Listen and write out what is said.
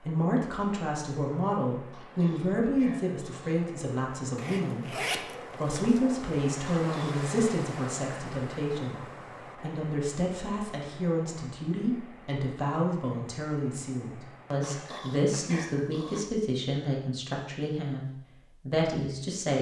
In marked contrast to her model, who invariably exhibits the frailties and lapses of women, Grosseteste's plays turn on the resistance of her sex to temptation, and on their steadfast adherence to duty and to vows voluntarily assumed. This is the weakest position I can structurally have, that is to say,